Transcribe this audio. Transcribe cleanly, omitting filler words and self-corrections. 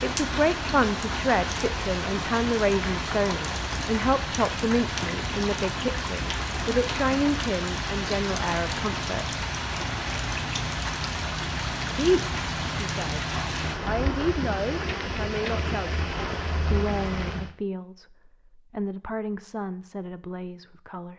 It was great fun to shred, sift and pan the raisins slowly, and help chop the mincemeat in the big kitchen, with its shining tins and general air of comfort. "Peace," she said. "I indeed know, if I may not tell you, the way over the fields," and the departing sun set it ablaze with colour.